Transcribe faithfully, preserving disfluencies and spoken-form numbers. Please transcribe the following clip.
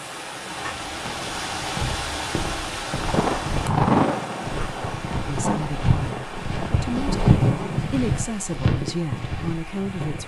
Inaccessible as yet on account of its